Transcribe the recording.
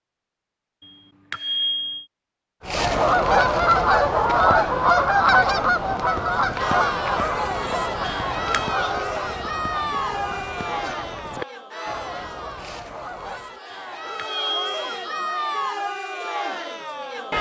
(no speech)